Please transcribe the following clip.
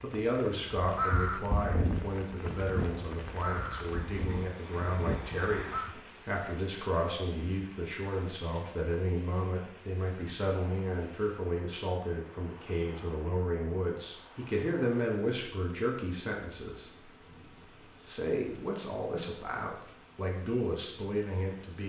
But the others scoffed in reply and pointed to the better ones on the flanks, who were digging at the ground like terriers. After this crossing, the youth assured himself that at any moment they might be suddenly and fearfully assaulted from the caves of the lowering woods. He could hear the men whisper jerky sentences. "Say, what's all this about?" Like duelists believing it to be